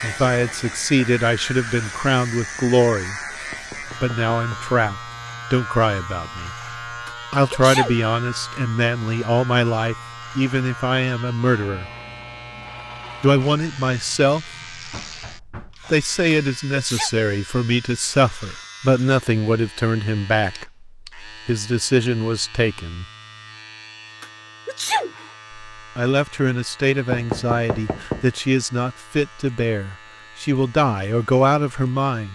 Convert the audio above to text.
If I had succeeded, I should have been crowned with glory. But now I'm trapped. Don't cry about me. I'll try to be honest and manly all my life, even if I am a murderer. Do I want it myself? They say it is necessary for me to suffer, but nothing would have turned him back. His decision was taken. I left her in a state of anxiety that she is not fit to bear. She will die or go out of her mind.